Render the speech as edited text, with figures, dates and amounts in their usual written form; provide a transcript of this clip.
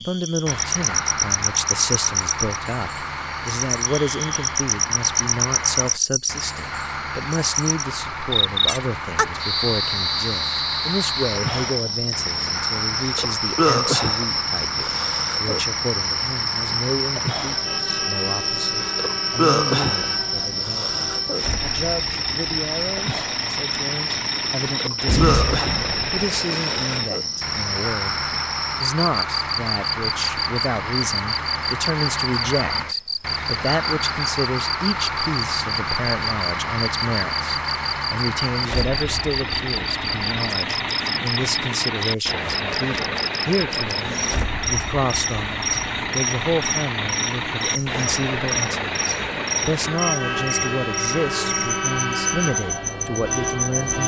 fundamental tenet upon which the system is built up is that what is incomplete must be not self-subsisting, but must need the support of other things before it can exist. In this way, Hegel advances until he reaches the absolute idea, which, according to him, has no incompleteness, no opposites, and no meaning of further development. "I judge the arrows," said James, evidently disconcerted. Criticism aimed at, in a word, is not that which, without reason, determines to reject, but that which considers each piece of apparent knowledge on its merits, and retains whatever still appears to be knowledge in this consideration as completed. Here, Keeling, you've crossed all it. Dig the whole framework of inconceivable incidents. Thus knowledge as to what exists becomes limited to what we can learn from